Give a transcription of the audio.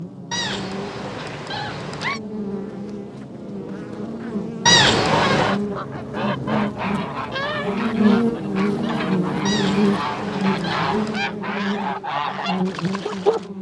(no speech)